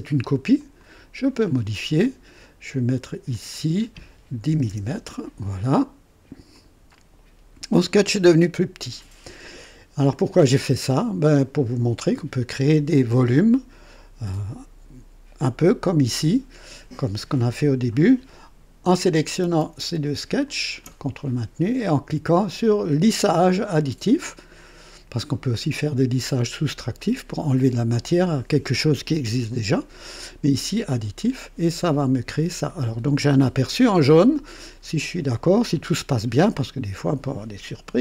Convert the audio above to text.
C'est une copie, je peux modifier, je vais mettre ici 10 mm, voilà. Mon sketch est devenu plus petit. Alors pourquoi j'ai fait ça? Pour vous montrer qu'on peut créer des volumes, un peu comme ici, comme ce qu'on a fait au début, en sélectionnant ces deux sketchs, CTRL maintenu, et en cliquant sur lissage additif, parce qu'on peut aussi faire des lissages soustractifs pour enlever de la matière à quelque chose qui existe déjà, mais ici additif, et ça va me créer ça. Alors donc j'ai un aperçu en jaune, si je suis d'accord, si tout se passe bien, parce que des fois on peut avoir des surprises.